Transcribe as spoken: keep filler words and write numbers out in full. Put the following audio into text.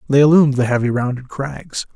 They illumined the heavy rounded crags,